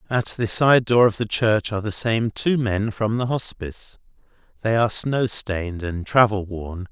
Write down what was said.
At the side door of the church are the same 2 men from the hospice. They are snow-stained and travel-worn,